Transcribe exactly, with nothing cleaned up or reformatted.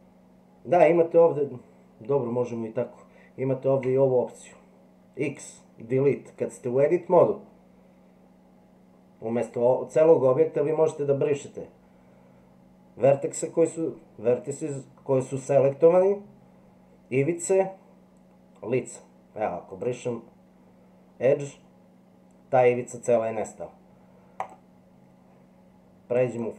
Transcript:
Da, imate ovdje, dobro, možemo i tako, imate ovdje i ovu opciju. X, delete, kad ste u edit modu, umjesto celog objekta vi možete da brišete vertexe koji su, vertices koji su selektovani, ivice, lica. Evo, ako brišem edge, ta ivica cela je nestala. Pređemo u